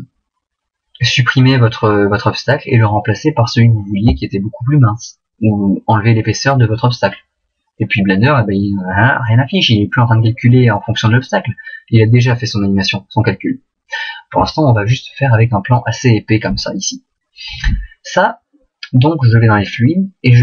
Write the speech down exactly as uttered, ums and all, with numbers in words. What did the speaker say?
supprimer votre, votre obstacle et le remplacer par celui que vous vouliez qui était beaucoup plus mince, ou enlever l'épaisseur de votre obstacle. Et puis Blender, eh ben, il n'a rien à fiche, il est plus en train de calculer en fonction de l'obstacle, il a déjà fait son animation, son calcul. Pour l'instant, on va juste faire avec un plan assez épais comme ça ici. Ça, donc je vais dans les fluides et je